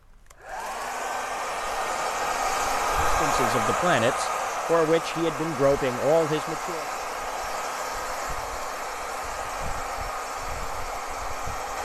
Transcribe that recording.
Of the planets, for which he had been groping all his mature